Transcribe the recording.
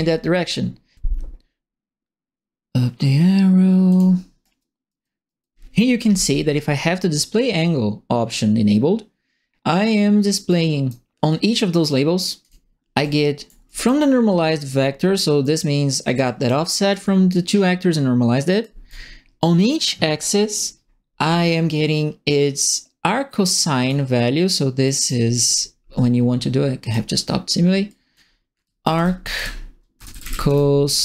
that direction. Up the arrow. Here you can see that if I have the display angle option enabled, I am displaying on each of those labels. I get from the normalized vector, so this means I got that offset from the two actors and normalized it. On each axis, I am getting its arccosine value. So this is when you want to do it, I have to stop simulate. Arccosine